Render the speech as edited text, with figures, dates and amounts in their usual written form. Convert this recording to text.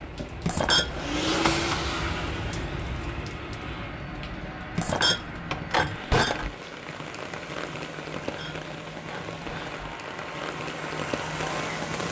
(no speech)